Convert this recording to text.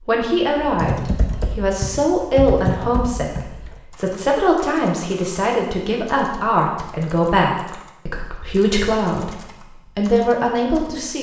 When he arrived, he was so ill and homesick that several times he decided to give up art and go back. A huge cloud, and they were unable to see.